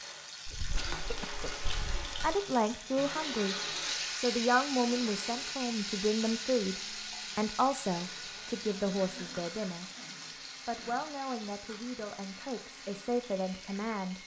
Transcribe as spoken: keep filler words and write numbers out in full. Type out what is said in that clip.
and at length grew hungry. So the young woman was sent home to bring them food, and also to give the horses their dinner. But well knowing that to wheedle and coax is safer than to command,